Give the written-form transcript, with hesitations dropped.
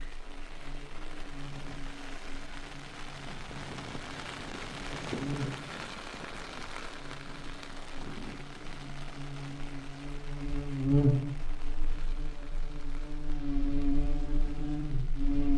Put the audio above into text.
(no speech)